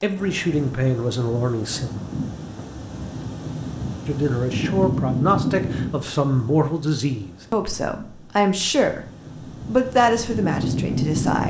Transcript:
Every shooting pain was a warning signal. Dinner a sure prognostic of some mortal disease. Hope so, I am sure. But that is for the magistrate to decide.